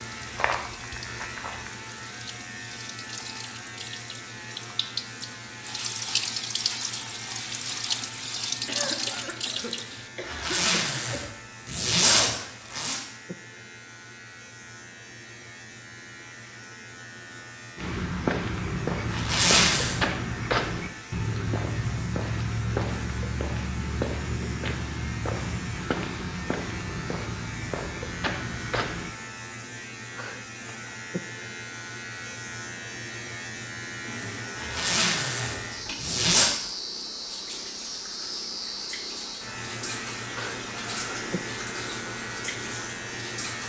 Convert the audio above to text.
(no speech)